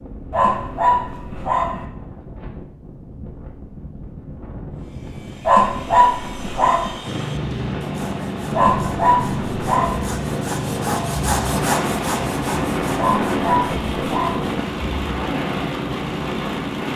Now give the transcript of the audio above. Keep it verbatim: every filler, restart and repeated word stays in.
(no speech)